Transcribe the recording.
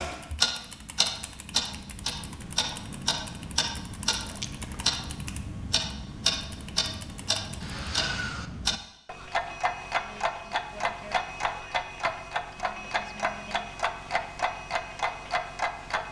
(no speech)